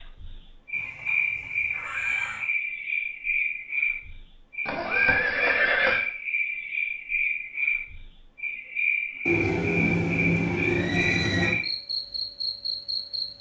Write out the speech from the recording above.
(no speech)